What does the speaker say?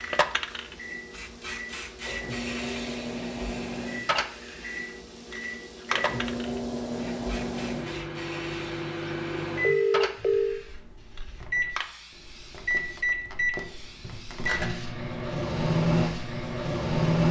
(no speech)